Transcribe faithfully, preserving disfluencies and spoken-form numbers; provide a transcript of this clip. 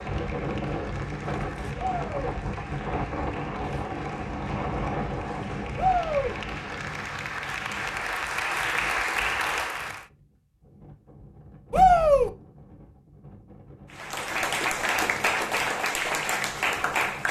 (no speech)